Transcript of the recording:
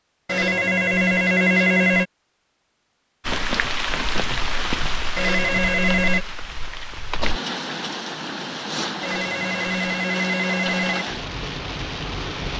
(no speech)